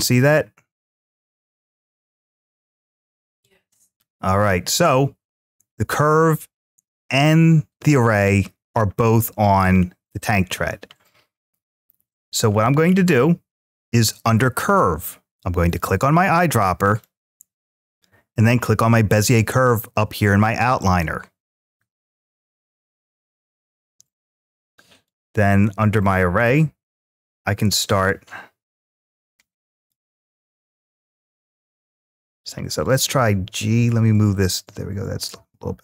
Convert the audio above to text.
See that? Yes. All right. So the curve and the array are both on the tank tread. So what I'm going to do is under curve, I'm going to click on my eyedropper and then click on my Bezier curve up here in my outliner. Then under my array, I can start setting this up. Let's try G. Let me move this. There we go. That's a little